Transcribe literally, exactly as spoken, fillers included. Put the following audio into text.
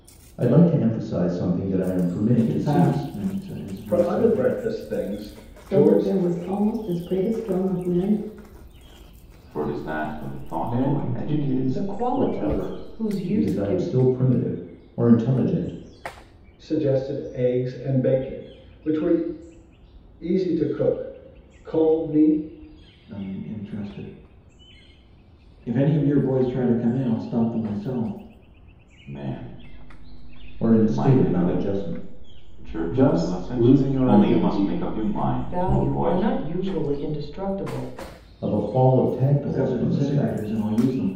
I'd like to emphasize something that I am permitted to see. For other breakfast things, George... There was almost as great a storm of wind. For his national, thoughtful, and educated, the quality whose use because I am still primitive or intelligent. Suggested eggs and bacon, which were easy to cook. Cold meat. I'm interested. If any of your boys try to come in, I'll stop them myself. Man. Or in a state of maladjustment. Sure, just losing your only you must make up your mind. Value are not usually indestructible. Of a fall of tentacles from the specters, and I'll use them.